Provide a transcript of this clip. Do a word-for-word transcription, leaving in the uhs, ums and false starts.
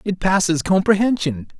It passes comprehension.